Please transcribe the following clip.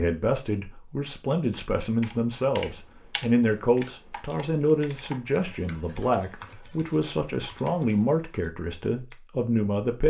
had bested were splendid specimens themselves, and in their coats Tarzan noted a suggestion of the black which was such a strongly marked characteristic of Numa the Pit.